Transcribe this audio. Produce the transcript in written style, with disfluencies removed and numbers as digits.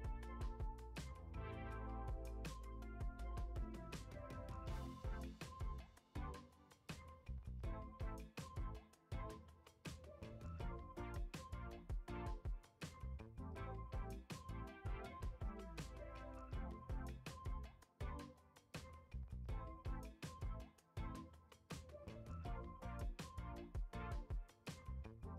(no speech)